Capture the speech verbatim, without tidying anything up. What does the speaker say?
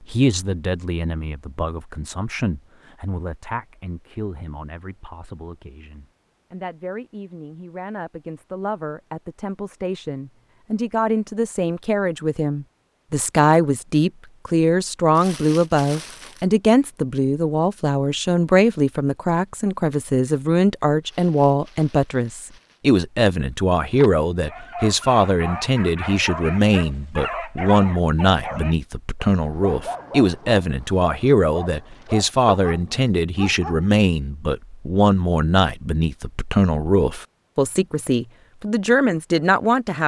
He is the deadly enemy of the bug of consumption, and will attack and kill him on every possible occasion. And that very evening he ran up against the lover at the temple station, and he got into the same carriage with him. The sky was deep, clear, strong blue above, and against the blue the wallflowers shone bravely from the cracks and crevices of ruined arch and wall and buttress. It was evident to our hero that his father intended he should remain but one more night beneath the paternal roof. It was evident to our hero that his father intended he should remain but one more night beneath the paternal roof. Full secrecy, for the Germans did not want to have